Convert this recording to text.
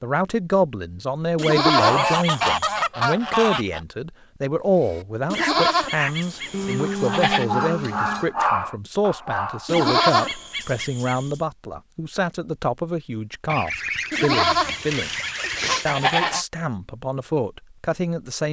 The routed goblins on their way below joined them, and when Curdie entered, they were all, with outstretched hands, in which were vessels of every description, from saucepan to silver cup, pressing round the butler, who sat at the top of a huge cask, filling, down a great stamp upon a foot, cutting at the same